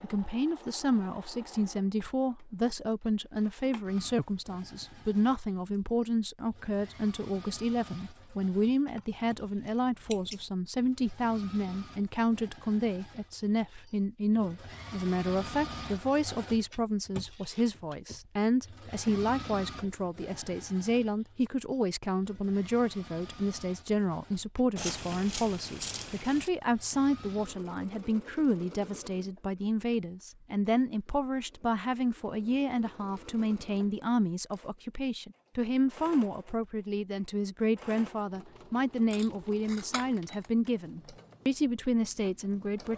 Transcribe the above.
The campaign of the summer of 1674 thus opened under favouring circumstances, but nothing of importance occurred until August 11, when William at the head of an allied force of some 70,000 men encountered Condé at Seneffe in Hainault. As a matter of fact, the voice of these provinces was his voice, and, as he likewise controlled the estates in Zeeland, he could always count upon a majority vote in the States General in support of his foreign policy. The country outside the waterline had been cruelly devastated by the invaders, and then impoverished by having for a year and a half to maintain the armies of occupation. To him far more appropriately than to his great-grandfather might the name of William the Silent have been given. The treaty between the States and Great Britain